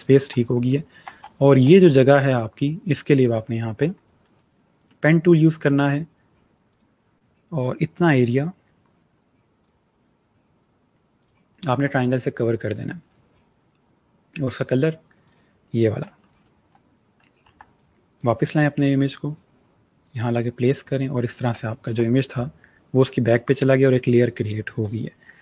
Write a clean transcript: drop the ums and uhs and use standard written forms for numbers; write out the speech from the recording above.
Space ठीक होगी है। और ये जो जगह है आपकी, इसके लिए आपने यहाँ पे पेन टूल यूज़ करना है और इतना एरिया आपने ट्रायंगल से कवर कर देना है। और उसका कलर ये वाला। वापस लाएं अपने इमेज को, यहाँ लाके प्लेस करें और इस तरह से आपका जो इमेज था वो उसकी बैक पे चला गया और एक लेयर क्रिएट हो गई है।